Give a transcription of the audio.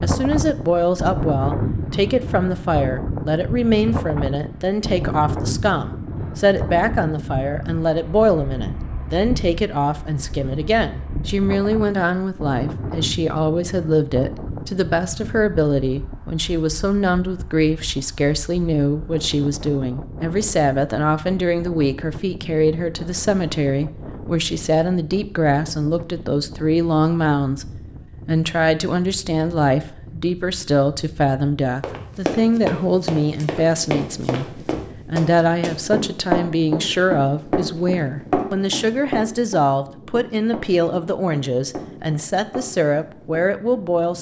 As soon as it boils up well, take it from the fire, let it remain for a minute, then take off the scum. Set it back on the fire and let it boil a minute. Then take it off and skim it again. She merely went on with life, as she always had lived it, to the best of her ability. When she was so numbed with grief she scarcely knew what she was doing. Every Sabbath, and often during the week, her feet carried her to the cemetery, where she sat in the deep grass and looked at those 3 long mounds, and tried to understand life, deeper still to fathom death. The thing that holds me and fascinates me, and that I have such a time being sure of, is where. When the sugar has dissolved, put in the peel of the oranges and set the syrup where it will boil